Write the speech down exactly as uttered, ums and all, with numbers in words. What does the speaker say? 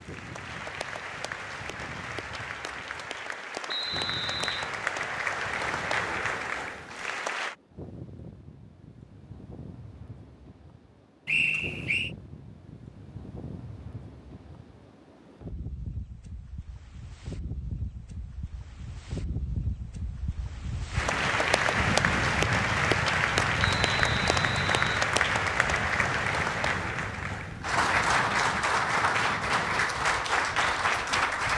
(no speech)